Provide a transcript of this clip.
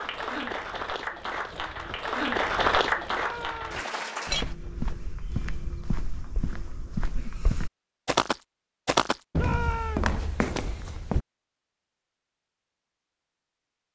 (no speech)